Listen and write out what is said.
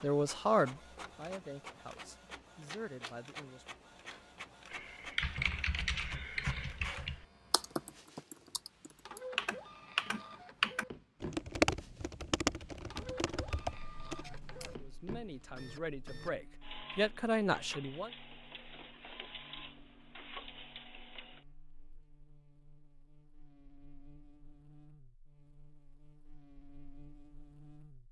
There was hard by a vacant house, deserted by the English. I was many times ready to break, yet could I not shed one.